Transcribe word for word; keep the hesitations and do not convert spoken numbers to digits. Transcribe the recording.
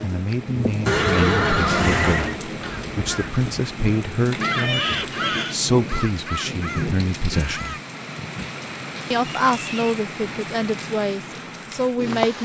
and the maiden named her little faithful goat, which the princess paid her gladly, so pleased was she with her new possession. Many of us know the thicket and its ways, so we made